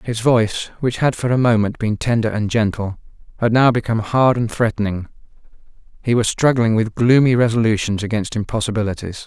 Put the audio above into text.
His voice, which had for a moment been tender and gentle, had now become hard and threatening. He was struggling with gloomy resolutions against impossibilities.